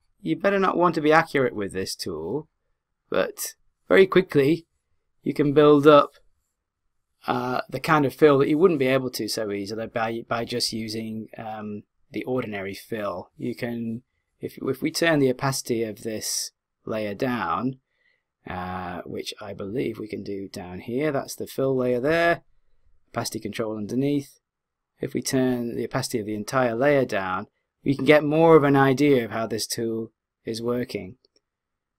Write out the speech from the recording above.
you better not want to be accurate with this tool, but very quickly you can build up the kind of fill that you wouldn't be able to so easily by just using the ordinary fill. You can, if we turn the opacity of this layer down, which I believe we can do down here, that's the fill layer there, opacity control underneath. If we turn the opacity of the entire layer down, we can get more of an idea of how this tool is working.